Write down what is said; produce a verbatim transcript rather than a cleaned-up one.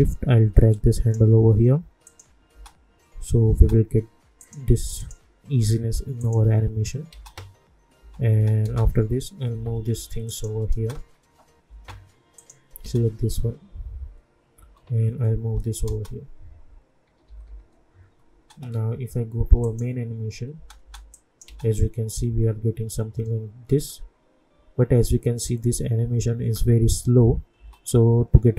I'll drag this handle over here, so we will get this easiness in our animation. And after this, I'll move these things over here, select this one, and I'll move this over here. Now if I go to our main animation, as we can see, we are getting something like this, but as we can see, this animation is very slow. So to get